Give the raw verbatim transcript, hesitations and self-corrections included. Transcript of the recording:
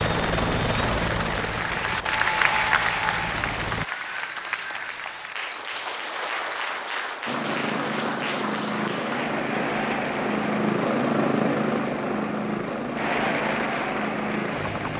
(no speech)